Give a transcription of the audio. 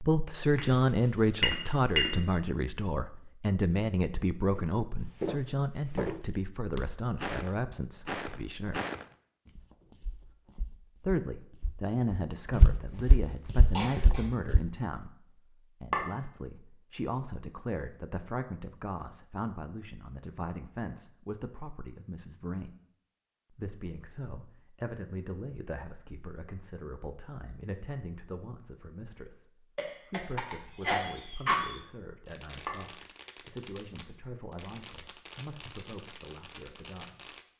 Both Sir John and Rachel tottered to Marjorie's door, and demanding it to be broken open, Sir John entered to be further astonished at her absence, to be sure. Thirdly, Diana had discovered that Lydia had spent the night of the murder in town. And lastly, she also declared that the fragment of gauze found by Lucian on the dividing fence was the property of Mrs. Vrain. This being so, evidently delayed the housekeeper a considerable time in attending to the wants of her mistress, whose breakfast was always punctually served at 9 o'clock. A situation so trifle ironically, I must have provoked the laughter of the gods.